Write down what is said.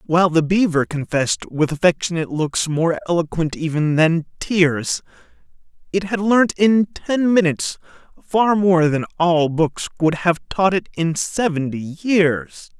while the beaver confessed with affectionate looks more eloquent even than tears. It had learnt in 10 minutes far more than all books would have taught it in 70 years.